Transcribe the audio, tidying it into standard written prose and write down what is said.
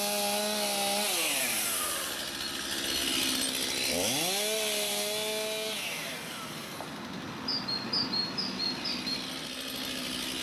(no speech)